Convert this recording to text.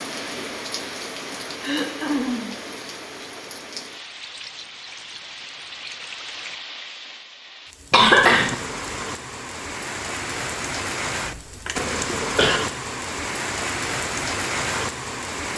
(no speech)